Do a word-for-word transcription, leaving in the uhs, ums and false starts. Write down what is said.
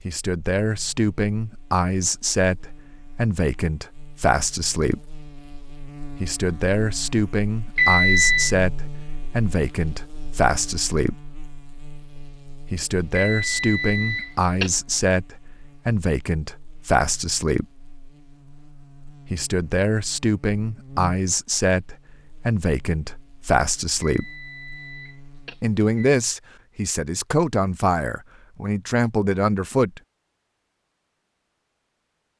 He stood there, stooping, eyes set and vacant, fast asleep. He stood there, stooping, eyes set and vacant, fast asleep. He stood there, stooping, eyes set and vacant, fast asleep. He stood there, stooping, eyes set and vacant, fast asleep. In doing this, he set his coat on fire when he trampled it underfoot.